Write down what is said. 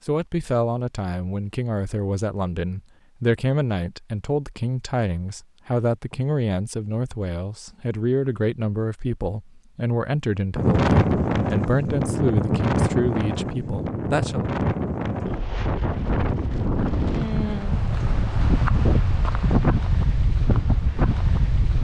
So it befell on a time when King Arthur was at London, there came a knight, and told the king tidings, how that the King Rience of North Wales had reared a great number of people, and were entered into the land, and burnt and slew the king's true liege people. That shall...